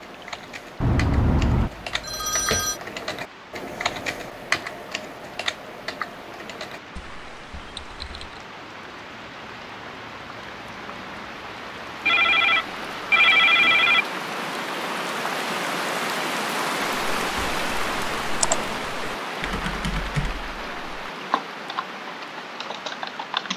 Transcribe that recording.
(no speech)